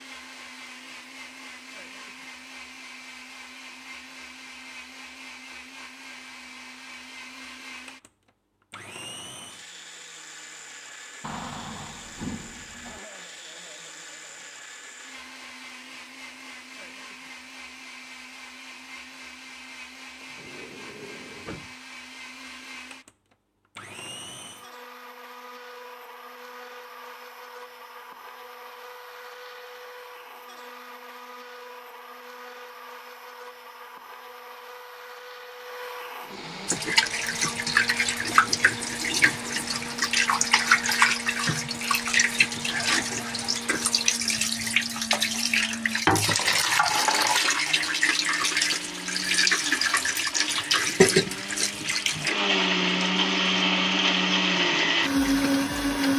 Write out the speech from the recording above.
(no speech)